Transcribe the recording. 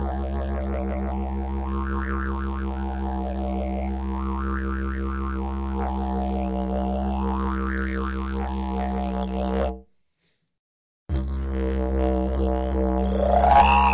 (no speech)